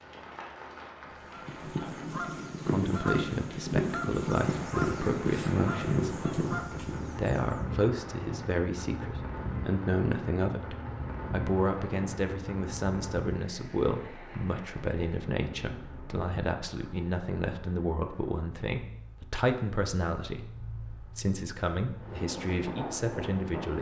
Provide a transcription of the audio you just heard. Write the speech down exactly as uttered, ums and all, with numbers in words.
Contemplation of the spectacle of life with appropriate emotions. They are close to his very secret, and know nothing of it. I bore up against everything with some stubbornness of will, much rebellion of nature, till I had absolutely nothing left in the world but one thing: a Titan personality. Since his coming, the history of each separate individual